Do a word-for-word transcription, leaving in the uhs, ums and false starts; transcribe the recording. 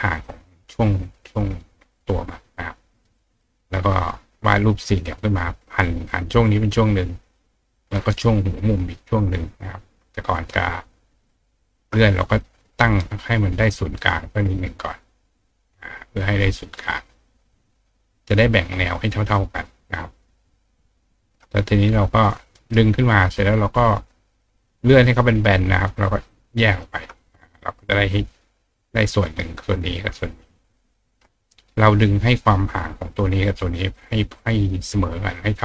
ผ่าของช่วงช่วงตัวมานะครับแล้วก็วาดรูปสี่เหลี่ยมขึ้นมาหันหันช่วงนี้เป็นช่วงหนึ่งแล้วก็ช่วงหูมุมอีกช่วงหนึ่งนะครับแต่ก่อนจะเลื่อนเราก็ตั้งให้มันได้ศูนย์กลางเพื่อนิดหนึ่งก่อนเพื่อให้ได้ศูนย์กลางจะได้แบ่งแนวให้เท่าๆกันนะครับแล้วทีนี้เราก็ดึงขึ้นมาเสร็จแล้วเราก็เลื่อนให้เขาเป็นแบนนะครับเราก็แยกออกไปเราก็จะได้ได้ส่วนหนึ่งส่วนนี้กับส่วนนี้เราดึงให้ความห่างของตัวนี้กับตัวนี้ให้ให้เสมอกันให้